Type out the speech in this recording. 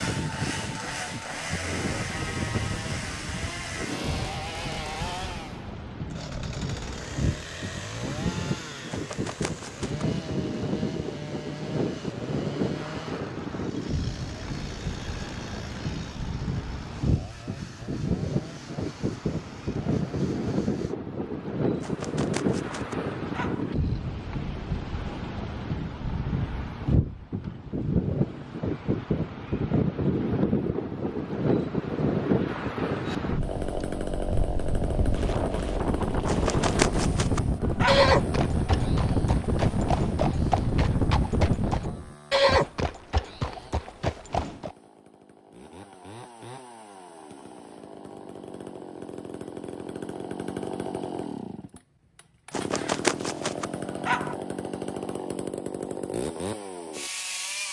(no speech)